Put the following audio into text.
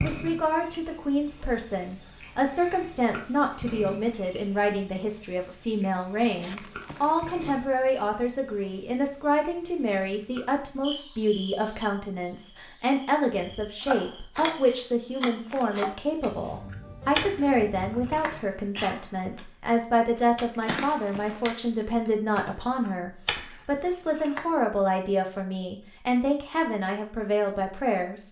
With regard to the queen's person, a circumstance not to be omitted in writing the history of a female reign, all contemporary authors agree in ascribing to Mary the utmost beauty of countenance and elegance of shape of which the human form is capable. I could marry then without her consentment, as by the death of my father my fortune depended not upon her. But this was an horrible idea for me, and thank Heaven I have prevailed by prayers.